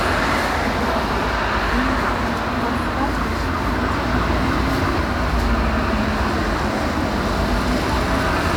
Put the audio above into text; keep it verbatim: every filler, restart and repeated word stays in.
(no speech)